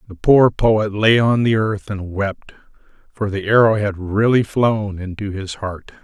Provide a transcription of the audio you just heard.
The poor poet lay on the earth and wept, for the arrow had really flown into his heart.